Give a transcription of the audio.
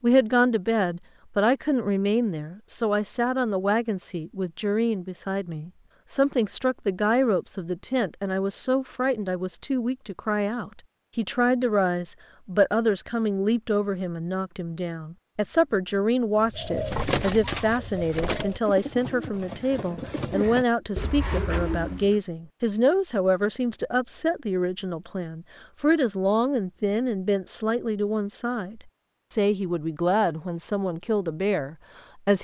We had gone to bed, but I couldn't remain there, so I sat on the wagon seat with Jerrine beside me. Something struck the guy ropes of the tent, and I was so frightened I was too weak to cry out. He tried to rise, but others coming leaped over him and knocked him down. At supper, Jerrine watched it, as if fascinated, until I sent her from the table and went out to speak to her about gazing. His nose, however, seems to upset the original plan, for it is long and thin and bent slightly to one side. Say he would be glad when someone killed a bear, as